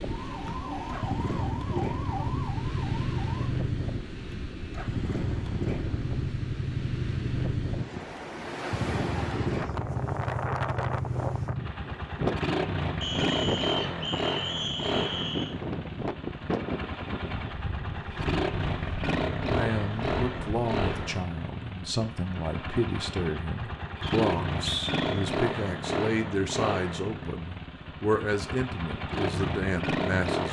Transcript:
Something like pity stirred him. Claws and his pickaxe laid their sides open, were as intimate as the damp masses